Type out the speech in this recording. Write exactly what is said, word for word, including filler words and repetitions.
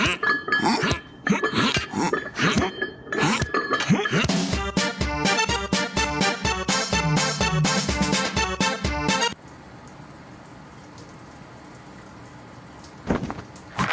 (no speech)